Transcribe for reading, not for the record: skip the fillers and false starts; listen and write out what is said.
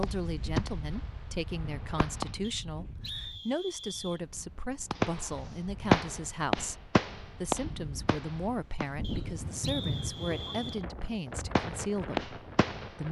elderly gentlemen, taking their constitutional, noticed a sort of suppressed bustle in the Countess's house. The symptoms were the more apparent because the servants were at evident pains to conceal them.